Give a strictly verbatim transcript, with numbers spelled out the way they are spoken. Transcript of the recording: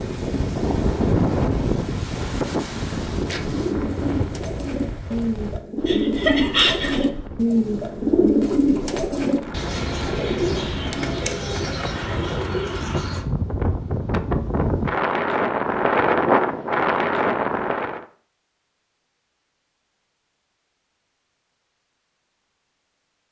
(no speech)